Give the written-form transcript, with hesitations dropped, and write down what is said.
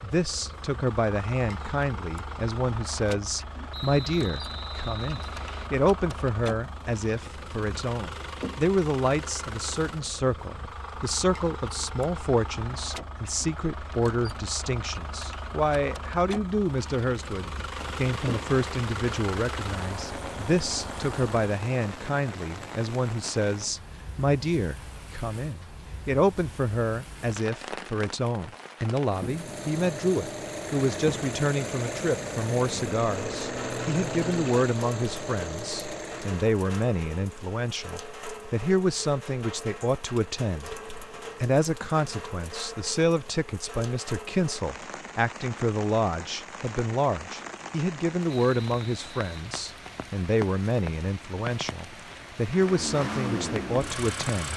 This took her by the hand kindly, as one who says, "My dear, come in." It opened for her as if for its own. They were the lights of a certain circle, the circle of small fortunes and secret order distinctions. "Why, how do you do, Mr. Hurstwood?" came from the first individual recognized. This took her by the hand kindly, as one who says, "My dear, come in." It opened for her as if for its own. In the lobby, he met Druitt, who was just returning from a trip for more cigars. He had given the word among his friends, and they were many and influential, that here was something which they ought to attend. And as a consequence, the sale of tickets by Mr. Kinsel, acting for the lodge, had been large. He had given the word among his friends, and they were many and influential, that here was something which they ought to attend.